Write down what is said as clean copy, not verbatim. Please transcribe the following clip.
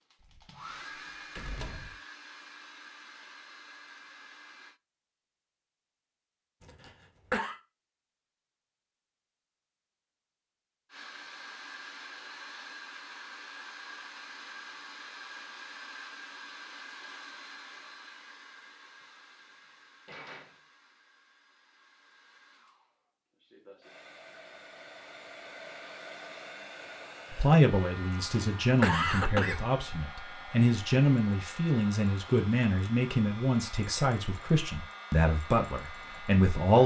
Pliable, at least, is a gentleman compared with Obstinate, and his gentlemanly feelings and his good manners make him at once take sides with Christian, that of Butler, and with all